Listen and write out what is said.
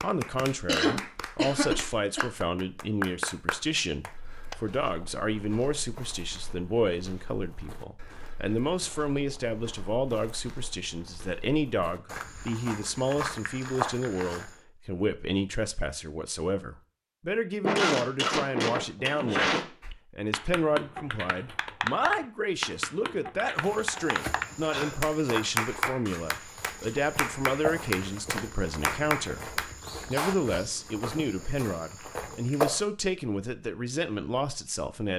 On the contrary, all such fights were founded in mere superstition, for dogs are even more superstitious than boys and colored people. And the most firmly established of all dog superstitions is that any dog, be he the smallest and feeblest in the world, can whip any trespasser whatsoever. Better give him the water to try and wash it down with. And as Penrod complied, "My gracious, look at that horse drink!" Not improvisation, but formula, adapted from other occasions to the present encounter. Nevertheless, it was new to Penrod, and he was so taken with it that resentment lost itself in